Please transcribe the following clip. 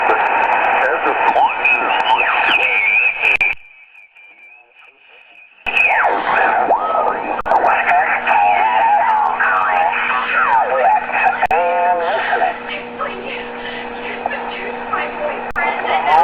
(no speech)